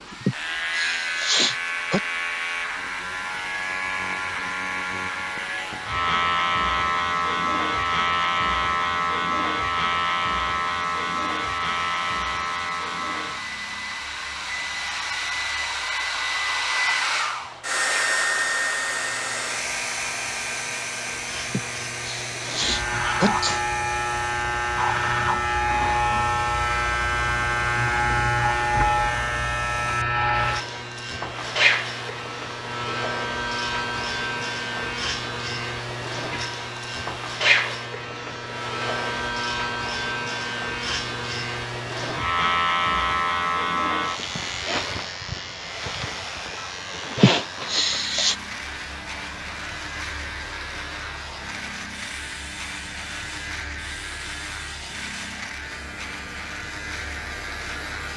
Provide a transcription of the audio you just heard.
(no speech)